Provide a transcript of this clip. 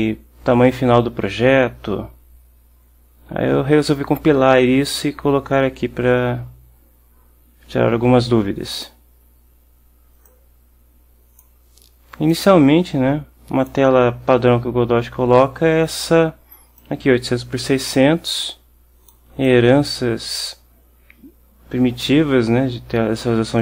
tamanho final do projeto. Aí eu resolvi compilar isso e colocar aqui para tirar algumas dúvidas. Inicialmente, né, uma tela padrão que o Godot coloca é essa aqui, 800x600, heranças primitivas, né, de essa resolução